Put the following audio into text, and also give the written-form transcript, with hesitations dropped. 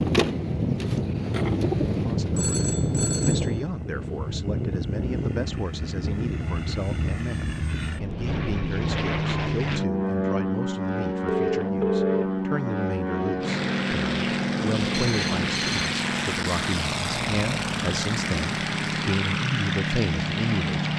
Mr. Young, therefore, selected as many of the best horses as he needed for himself and men, and game being very scarce, killed 2 and dried most of the meat for future use, turning the remainder loose, well acquainted by experience with the Rocky Mountains, and, as since then, gained an enviable fame as an Indian agent.